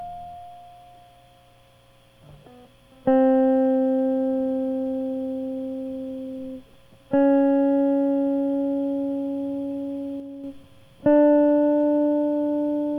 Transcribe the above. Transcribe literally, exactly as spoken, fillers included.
(no speech)